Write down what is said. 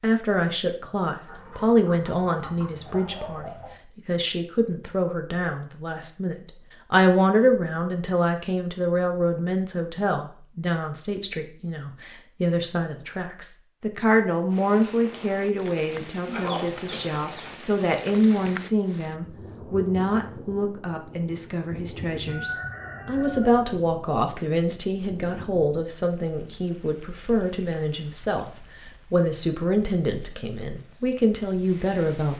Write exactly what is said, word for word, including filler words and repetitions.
After I shook Clive, Polly went on to Nita's bridge party, because she couldn't throw her down at the last minute. I wandered around until I came to the Railroad Men's Hotel, down on State Street, you know, the other side of the tracks." The Cardinal mournfully carried away the telltale bits of shell so that anyone seeing them would not look up and discover his treasures. I was about to walk off, convinced he had got hold of something he would prefer to manage himself, when the Superintendent came in. "We can tell you better about